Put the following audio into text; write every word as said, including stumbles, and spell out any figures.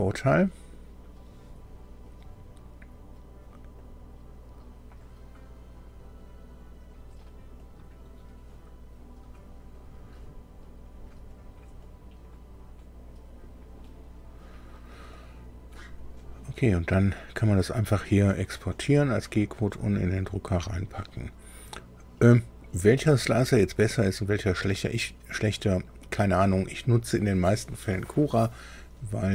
Vorteil. Okay, und dann kann man das einfach hier exportieren als G-Code und in den Drucker reinpacken. Ähm, welcher Slicer jetzt besser ist und welcher schlechter, ich schlechter, keine Ahnung. Ich nutze in den meisten Fällen Cura, weil